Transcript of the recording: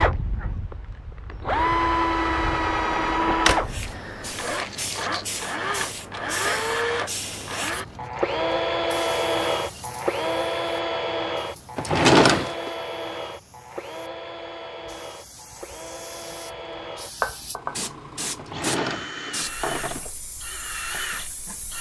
(no speech)